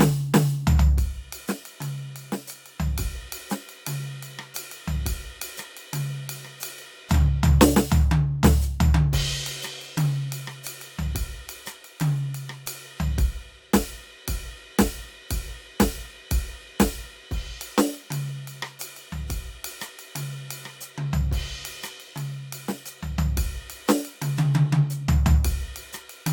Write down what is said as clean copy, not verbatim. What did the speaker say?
(no speech)